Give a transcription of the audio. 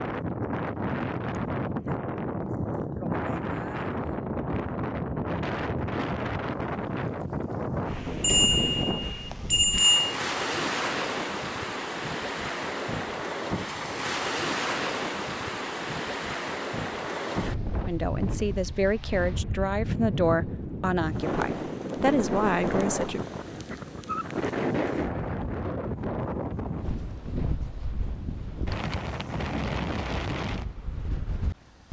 And see this very carriage drive from the door unoccupied. That is why Grace such a...